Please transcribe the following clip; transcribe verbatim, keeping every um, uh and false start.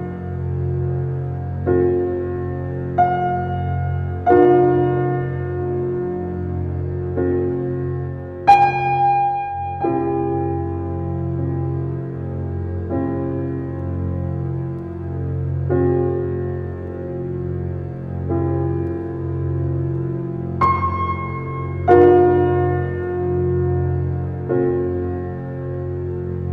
(no speech)